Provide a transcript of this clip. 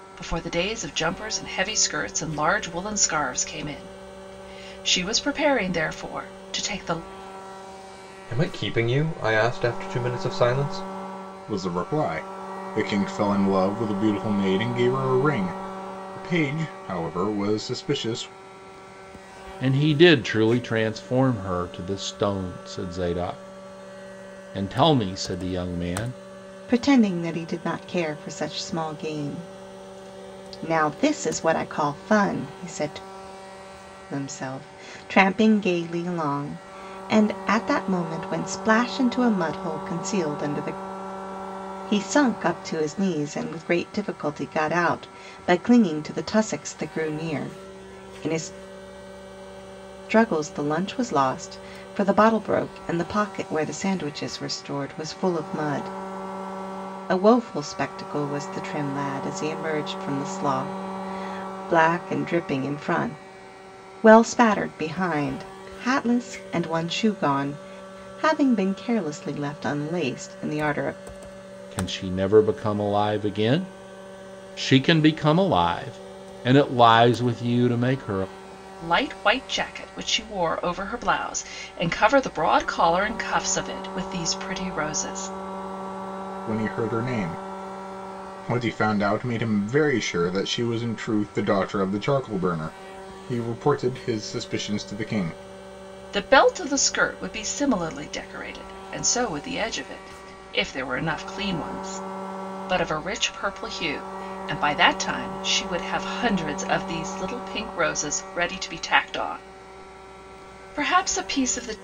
before the days of jumpers and heavy skirts and large woolen scarves came in. She was preparing, therefore, to take the... Am I keeping you? I asked after 2 minutes of silence. Was the reply. The king fell in love with a beautiful maid and gave her a ring. The page, however, was suspicious. And he did truly transform her to this stone, said Zadok. And tell me, said the young man, pretending that he did not care for such small game. Now this is what I call fun, he said to himself, tramping gaily along, and at that moment went splash into a mud hole concealed under the... He sunk up to his knees, and with great difficulty got out, by clinging to the tussocks that grew near. In his struggles the lunch was lost, for the bottle broke, and the pocket where the sandwiches were stored was full of mud. A woeful spectacle was the trim lad as he emerged from the slough, black and dripping in front, well spattered behind, hatless and one shoe gone, having been carelessly left unlaced in the ardor of... Can she never become alive again? She can become alive, and it lies with you to make her... light white jacket which she wore over her blouse, and cover the broad collar and cuffs of it with these pretty roses. When he heard her name, what he found out made him very sure that she was in truth the daughter of the charcoal burner. He reported his suspicions to the king. The belt of the skirt would be similarly decorated, and so would the edge of it, if there were enough clean ones, but of a rich purple hue, and by that time she would have hundreds of these little pink roses ready to be tacked on. Perhaps a piece of the